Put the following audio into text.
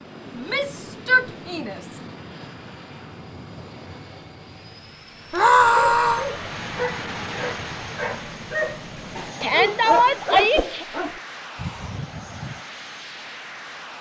Mr. Penis. $10? Are you